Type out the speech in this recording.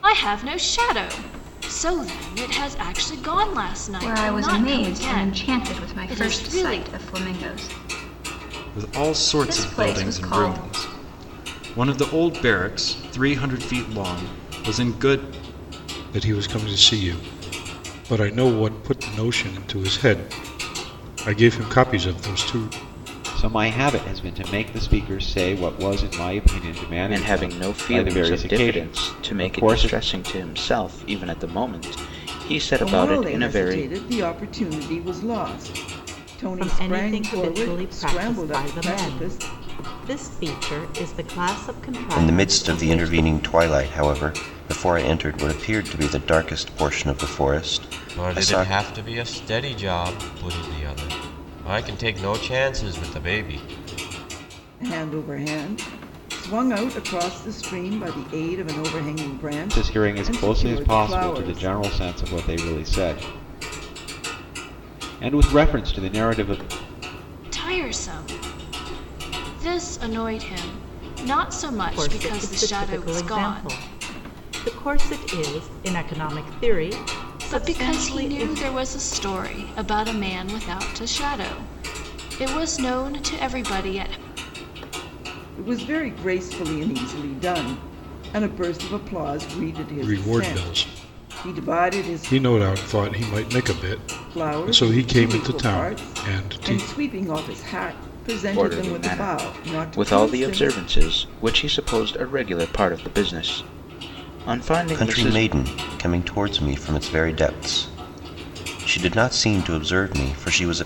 I have no shadow. So then, it has actually gone last night. Where I was amazed and enchanted with my first sight of flamingos. With all sorts of buildings and ruins. One of the old barracks, 300 feet long, was in good... That he was coming to see you. But I know what put the notion into his head. I gave him copies of those too. So my habit has been to make the speakers say what was, in my opinion, demanded, and having no feelings of diffidence to make it distressing to himself, even at the moment, he set about it in a very... The opportunity was lost. Tony sprang forward, scrambled up the precipice. This feature is the class of contrivance. In the midst of the intervening twilight, however, before I entered what appeared to be the darkest portion of the forest, but it'd have to be a steady job, put it the other. I can take no chances with the baby. Hand over hand, swung out across the stream by the aid of an overhanging branch. Just hearing as closely as possible to the general sense of what they really said. And with reference to the narrative of... Tiresome. This annoyed him, not so much because the shadow was gone. The corset is, in economic theory, but because he knew there was a story about a man without a shadow. It was known to everybody at... It was very gracefully and easily done, and a burst of applause greeted his reward bills. He divided his... He no doubt thought he might make a bit, and so he came into town and sweeping off his hat, presented them with a bow, with all the observances which he supposed a regular part of the business. On finding Country Maiden coming towards me from its very depths. She did not seem to observe me, for she was